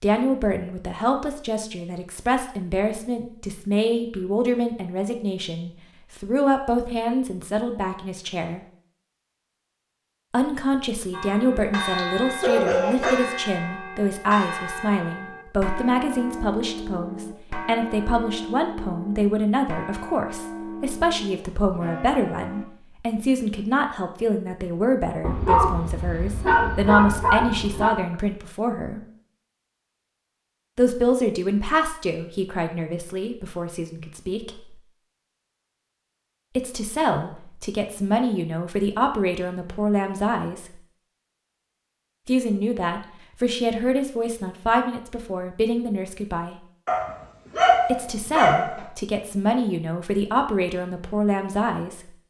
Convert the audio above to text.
Daniel Burton, with a helpless gesture that expressed embarrassment, dismay, bewilderment, and resignation, threw up both hands and settled back in his chair. Unconsciously, Daniel Burton sat a little straighter and lifted his chin, though his eyes were smiling. Both the magazines published poems, and if they published one poem, they would another, of course, especially if the poem were a better one. And Susan could not help feeling that they were better, those poems of hers, than almost any she saw there in print before her. "Those bills are due and past due," he cried nervously, before Susan could speak. "It's to sell, to get some money, you know, for the operator on the poor lamb's eyes." Susan knew that, for she had heard his voice not 5 minutes before, bidding the nurse goodbye. "It's to sell, to get some money, you know, for the operator on the poor lamb's eyes."